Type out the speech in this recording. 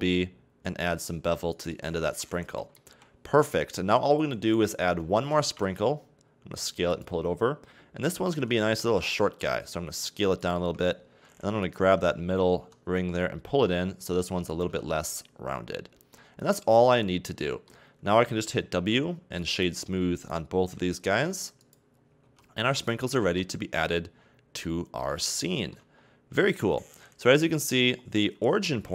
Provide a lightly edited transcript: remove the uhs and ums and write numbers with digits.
B, and add some bevel to the end of that sprinkle. Perfect. And now all we're going to do is add one more sprinkle. I'm going to scale it and pull it over. And this one's going to be a nice little short guy. So I'm going to scale it down a little bit. And then I'm going to grab that middle ring there and pull it in. So this one's a little bit less rounded. And that's all I need to do. Now I can just hit W and shade smooth on both of these guys. And our sprinkles are ready to be added to our scene. Very cool. So as you can see, the origin point